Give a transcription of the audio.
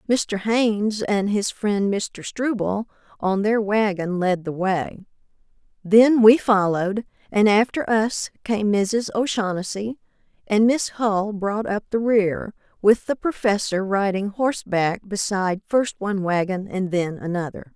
Mr. Haynes and his friend Mr. Struble on their wagon led the way. Then we followed, and after us came Mrs. O'Shaughnessy, and Miss Hull brought up the rear, with the professor riding horseback beside first one wagon and then another.